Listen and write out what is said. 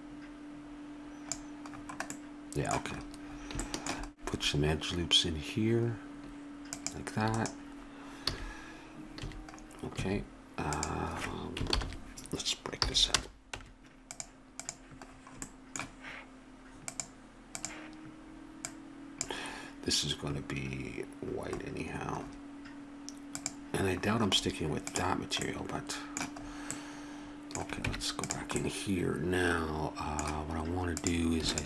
Yeah, okay. Put some edge loops in here, like that. Okay. Let's break this up. This is going to be white anyhow. And I doubt I'm sticking with that material, but okay, let's go back in here. Now, what I want to do is I